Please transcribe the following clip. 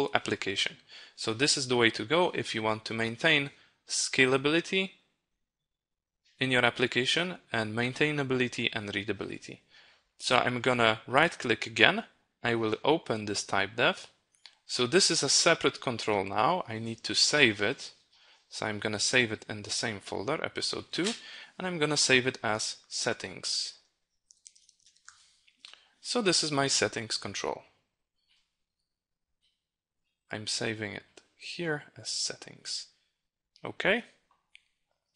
application. So this is the way to go if you want to maintain scalability in your application and maintainability and readability. So I'm gonna right click again. I will open this typedev. So this is a separate control now. I need to save it. So I'm gonna save it in the same folder, episode 2, and I'm gonna save it as settings. So this is my settings control. I'm saving it here as settings. Okay.